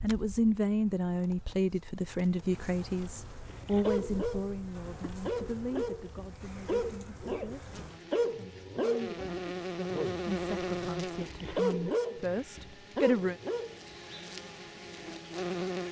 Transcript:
And it was in vain that Ione pleaded for the friend of Eucrates, always imploring the old man to believe that the gods in their wisdom had sacrifice yet to come. First, get a room.